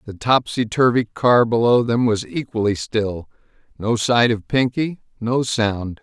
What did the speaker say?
The topsy-turvy car below them was equally still. No sight of Pinky, no sound.